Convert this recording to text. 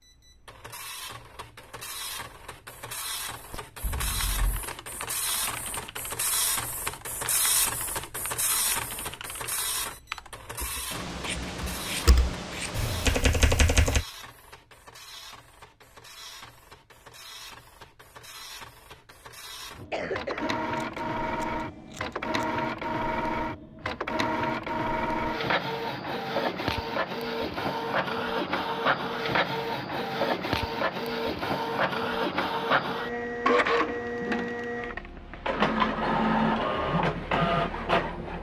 (no speech)